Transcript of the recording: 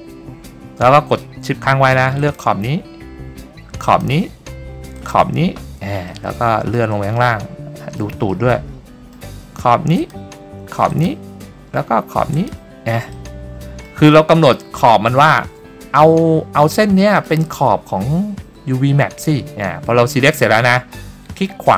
แล้วก็กดชิปค้างไว้นะเลือกขอบนี้แล้วก็เลื่อนลงไปข้างล่างดูตูดด้วยขอบนี้แล้วก็ขอบนี้คือเรากำหนดขอบมันว่าเอาเส้นเนี้ยเป็นขอบของ UV Map สิพอเรา select เสร็จแล้วนะคลิกขวา